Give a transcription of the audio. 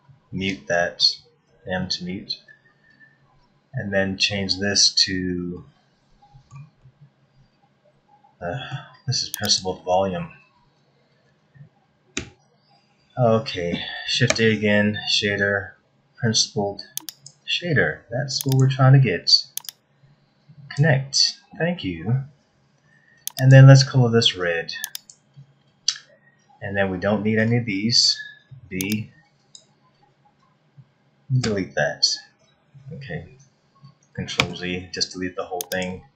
mute that M to mute, and then change this to this is principal volume. Okay, Shift A again, shader, principled shader. That's what we're trying to get. Connect. Thank you. And then let's color this red. And then we don't need any of these. B. Delete that. Okay. Control Z. Just delete the whole thing.